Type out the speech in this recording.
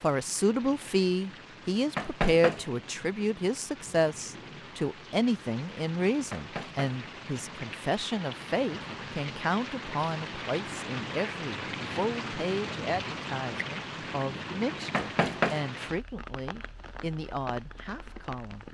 For a suitable fee, he is prepared to attribute his success to anything in reason, and his confession of faith can count upon a place in every full-page advertisement of the mixture, and frequently in the odd half column.